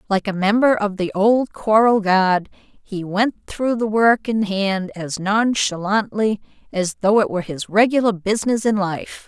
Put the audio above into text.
Like a member of the old choral guard, he went through the work in hand as nonchalantly as though it were his regular business in life.